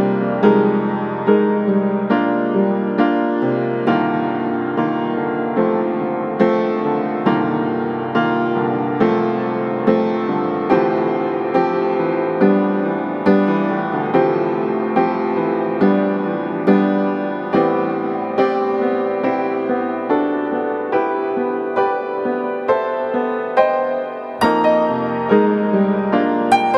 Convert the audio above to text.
(no speech)